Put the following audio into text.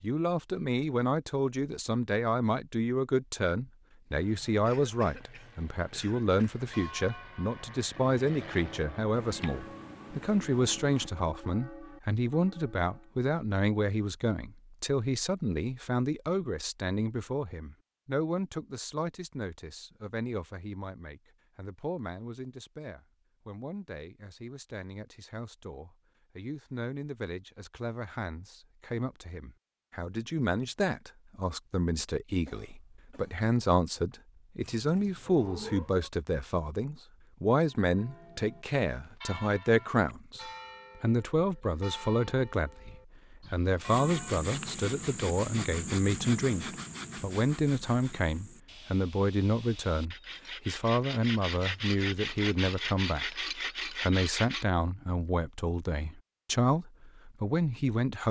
You laughed at me when I told you that someday I might do you a good turn. Now you see I was right, and perhaps you will learn for the future not to despise any creature, however small." The country was strange to Halfman, and he wandered about without knowing where he was going, till he suddenly found the ogress standing before him. No one took the slightest notice of any offer he might make, and the poor man was in despair, when one day, as he was standing at his house door, a youth known in the village as Clever Hans came up to him. "How did you manage that?" asked the minister eagerly. But Hans answered, "It is only fools who boast of their farthings. Wise men take care to hide their crowns." And the 12 brothers followed her gladly, and their father's brother stood at the door and gave them meat and drink. But when dinner time came, and the boy did not return, his father and mother knew that he would never come back, and they sat down and wept all day. Child, but when he went home,